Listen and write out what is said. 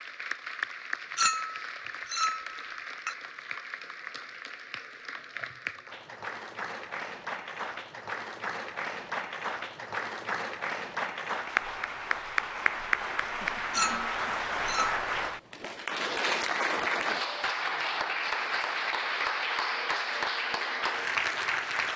(no speech)